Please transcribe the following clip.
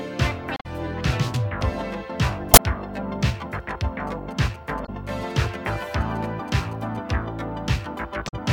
(no speech)